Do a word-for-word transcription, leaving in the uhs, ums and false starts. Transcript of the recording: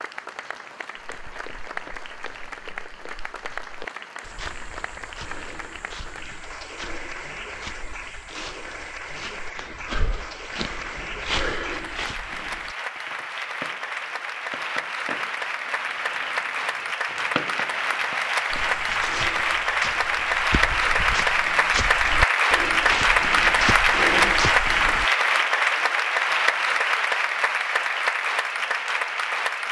(no speech)